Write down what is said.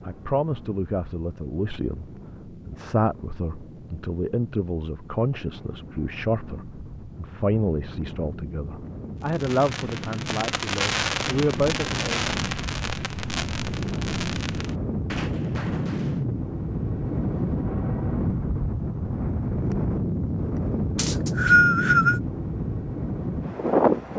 I promised to look after little Lucien, and sat with her until the intervals of consciousness grew shorter and finally ceased altogether. I had a love for the count's life below, so we were both at an age.